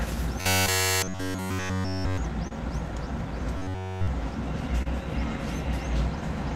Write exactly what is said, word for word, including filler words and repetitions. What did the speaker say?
(no speech)